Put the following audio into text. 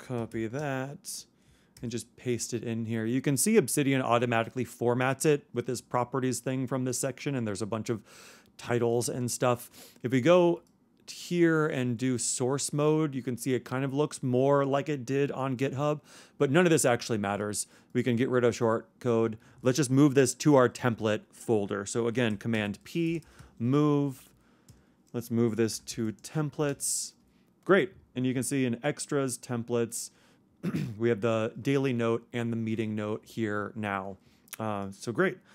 copy that and just paste it in here. You can see Obsidian automatically formats it with this properties thing from this section, and there's a bunch of titles and stuff. If we go here and do source mode, you can see it kind of looks more like it did on GitHub, but none of this actually matters. We can get rid of shortcode. Let's just move this to our template folder. So again, Command P, move. Let's move this to templates. Great. And you can see in extras, templates, we have the daily note and the meeting note here now. So great.